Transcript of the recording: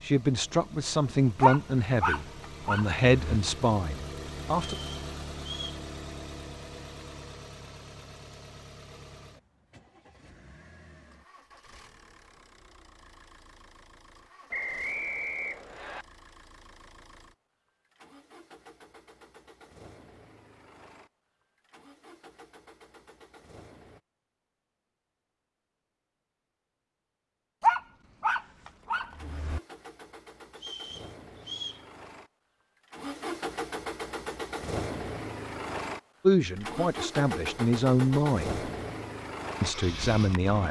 She had been struck with something blunt and heavy on the head and spine. After conclusion quite established in his own mind, to examine the eye.